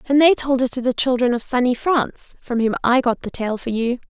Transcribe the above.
and they told it to the children of sunny France, from whom I got the tale for you.